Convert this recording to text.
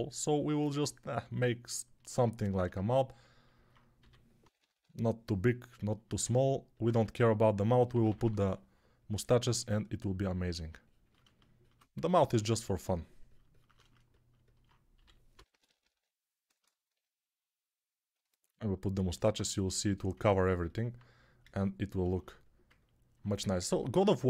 So we will just make something like a mouth. Not too big, not too small. We don't care about the mouth. We will put the mustaches and it will be amazing. The mouth is just for fun. I will put the mustaches. You will see it will cover everything and it will look much nicer. So God of War